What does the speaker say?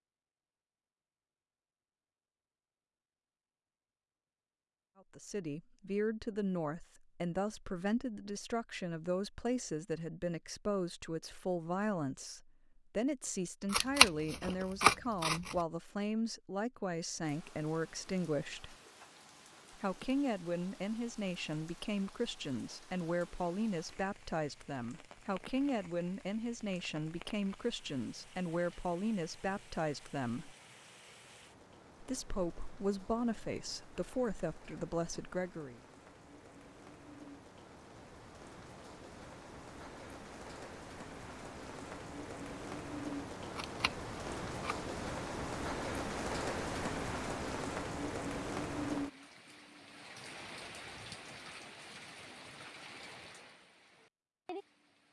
The city veered to the north and thus prevented the destruction of those places that had been exposed to its full violence. Then it ceased entirely, and there was a calm, while the flames likewise sank and were extinguished. How King Edwin and his nation became Christians, and where Paulinus baptized them. How King Edwin and his nation became Christians, and where Paulinus baptized them. This pope was Boniface, the fourth after the Blessed Gregory.